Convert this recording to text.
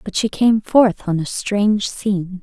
but she came forth on a strange scene.